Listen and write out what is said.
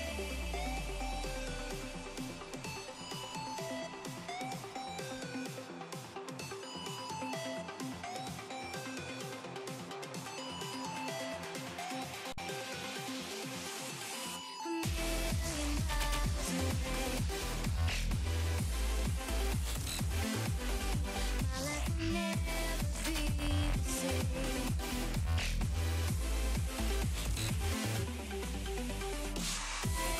(no speech)